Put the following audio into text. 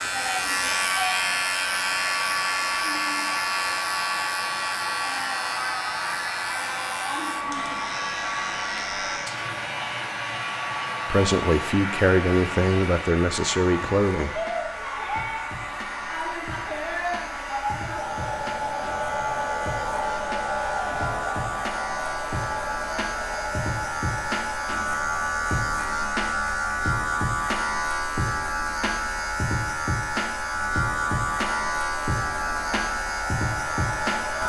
Presently, few carried anything but their necessary clothing.